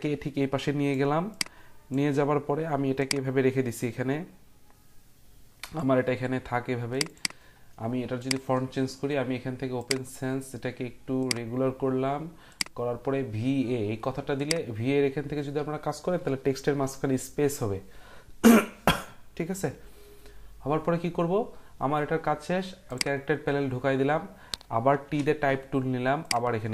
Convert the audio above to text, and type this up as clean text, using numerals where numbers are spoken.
কে ঠিক এই পাশে নিয়ে গেলাম, নিয়ে যাবার পরে আমি এটাকে এভাবে রেখে দিছি এখানে, আমার এটা এখানে থাকে এভাবেই। আমি এটার যদি ফন্ট চেঞ্জ করি, আমি এখান থেকে ওপেন সেন্স এটাকে একটু রেগুলার করলাম, করার পরে VA এই কথাটা দিলে VA এর এখান থেকে যদি আপনারা কাজ করেন তাহলে টেক্সটের মাঝখানে স্পেস হবে, ঠিক আছে। হওয়ার পরে কি করব, আমার এটার কাজ শেষ, আমি ক্যারেক্টার প্যানেল ঢুকাই দিলাম, আবার T দিয়ে টাইপ টুল নিলাম, আবার এখানে